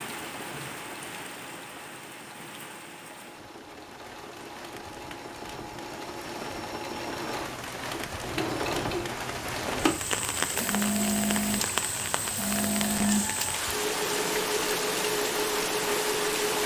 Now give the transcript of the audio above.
(no speech)